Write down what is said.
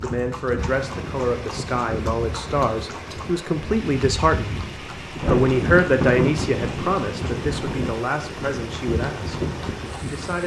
man for a dress the color of the sky and all its stars, he was completely disheartened. But when he heard that Dionysia had promised that this would be the last present she would ask, he decided